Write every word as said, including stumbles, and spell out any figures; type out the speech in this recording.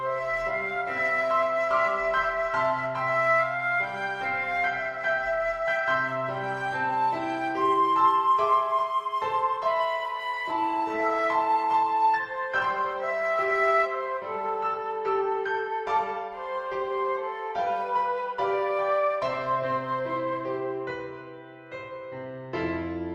(no speech)